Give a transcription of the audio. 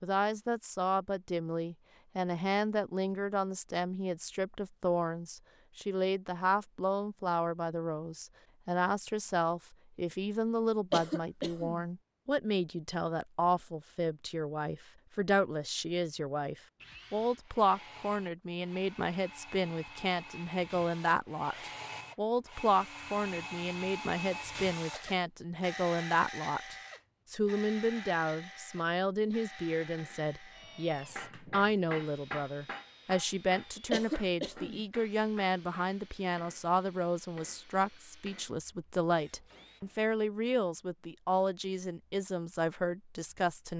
with eyes that saw but dimly, and a hand that lingered on the stem he had stripped of thorns, she laid the half-blown flower by the rose, and asked herself if even the little bud might be worn. "What made you tell that awful fib to your wife? For doubtless she is your wife." "Old Plock cornered me and made my head spin with Cant and Hegel and that lot." "Old Plock cornered me and made my head spin with Cant and Hegel and that lot." Suleiman bin Daoud smiled in his beard and said, "Yes, I know, little brother." As she bent to turn a page, the eager young man behind the piano saw the rose and was struck speechless with delight, and fairly reels with the ologies and isms I've heard discussed tonight.